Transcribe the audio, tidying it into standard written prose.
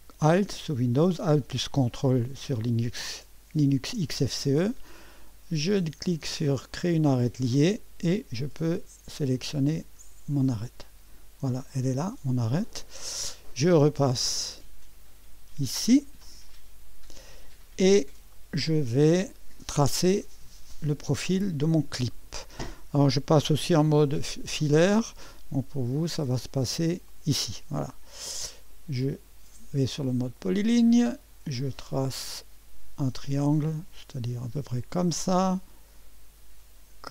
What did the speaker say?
Alt sur Windows, Alt plus CTRL sur Linux XFCE. Je clique sur créer une arête liée et je peux sélectionner mon arête. Voilà, elle est là, mon arête. Je repasse ici et je vais tracer le profil de mon clip. Alors je passe aussi en mode filaire. Donc pour vous, ça va se passer ici. Voilà. Je vais sur le mode polyligne. Je trace un triangle, c'est-à-dire à peu près comme ça.